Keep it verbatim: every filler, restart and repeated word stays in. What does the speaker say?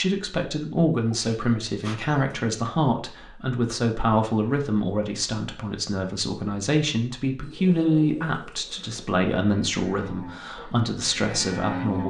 You'd expect an organ so primitive in character as the heart, and with so powerful a rhythm already stamped upon its nervous organisation, to be peculiarly apt to display a menstrual rhythm under the stress of abnormal